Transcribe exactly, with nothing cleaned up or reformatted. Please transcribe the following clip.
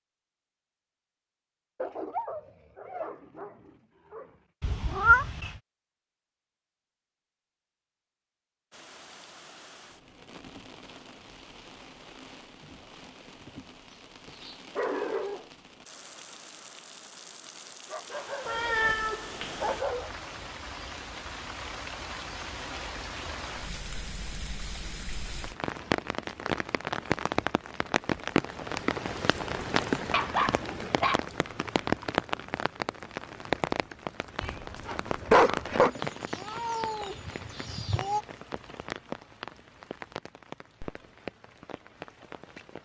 (no speech)